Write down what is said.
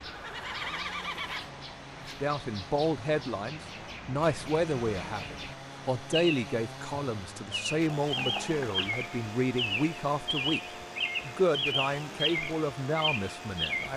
Out in bold headlines, "Nice weather we are having," or daily gave columns to the same old material you had been reading week after week. Good that I am capable of now, Miss Manette.